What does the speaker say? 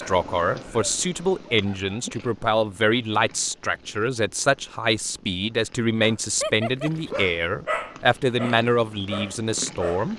Drakkar for suitable engines to propel very light structures at such high speed as to remain suspended in the air after the manner of leaves in a storm?